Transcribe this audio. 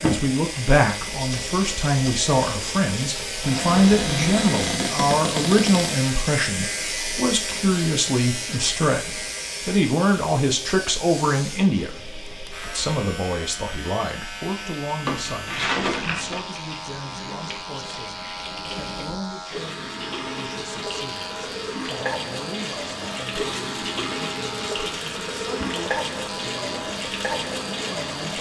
As we look back on the first time we saw our friends, we find that generally our original impression was curiously astray. That he'd learned all his tricks over in India. Some of the boys thought he lied. Worked along beside us, consulted with Jen's young courses, and blown the children to succeed.